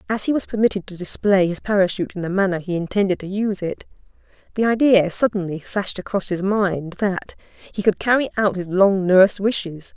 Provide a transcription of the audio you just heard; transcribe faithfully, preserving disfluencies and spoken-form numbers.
as he was permitted to display his parachute in the manner he intended to use it. The idea suddenly flashed across his mind that he could carry out his long-nursed wishes,